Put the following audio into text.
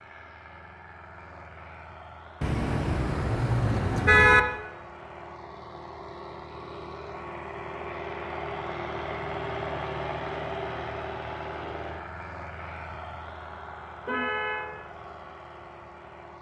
(no speech)